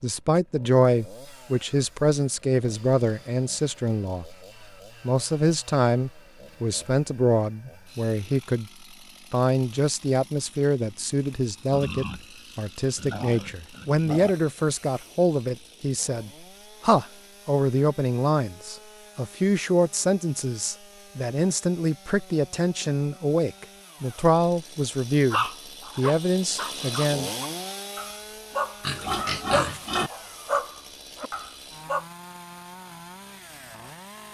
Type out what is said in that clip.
Despite the joy which his presence gave his brother and sister-in-law, most of his time was spent abroad, where he could find just the atmosphere that suited his delicate, artistic nature. When the editor first got hold of it, he said, "Ha!" over the opening lines, a few short sentences that instantly pricked the attention awake. The trial was reviewed. The evidence again.